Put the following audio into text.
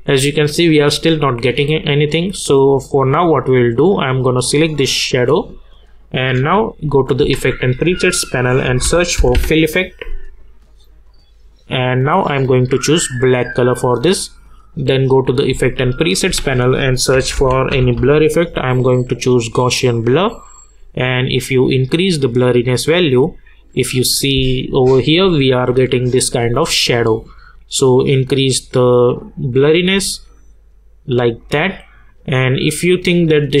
As you can see, we are still not getting anything. So for now, what we will do, I'm gonna select this shadow and now go to the effect and presets panel and search for fill effect. And now I'm going to choose black color for this. Then go to the effect and presets panel and search for any blur effect. I'm going to choose Gaussian blur. And if you increase the blurriness value, if you see over here, we are getting this kind of shadow. So increase the blurriness like that. And if you think that the